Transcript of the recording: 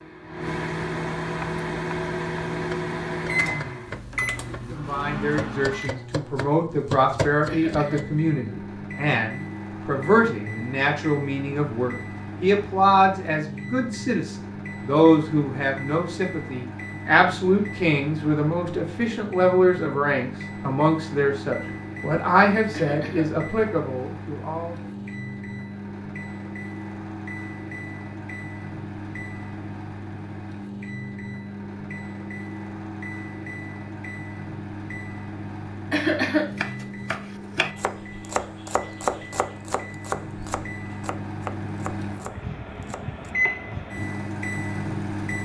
Combine their exertions to promote the prosperity of the community and perverting the natural meaning of work. He applauds as good citizens those who have no sympathy. Absolute kings were the most efficient levelers of ranks amongst their subjects. What I have said is applicable to all.